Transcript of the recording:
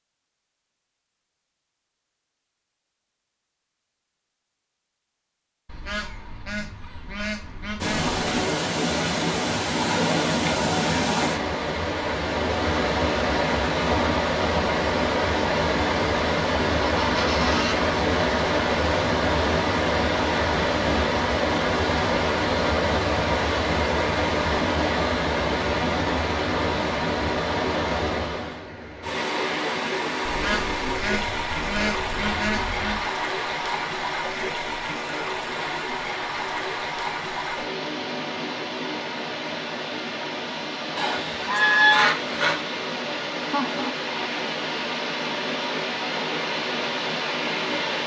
(no speech)